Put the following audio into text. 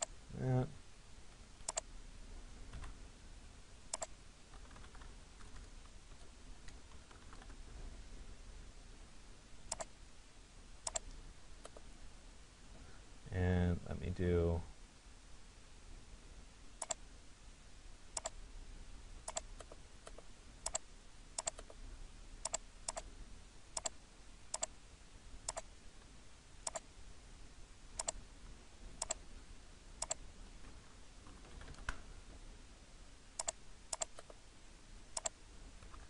Ja. And let me do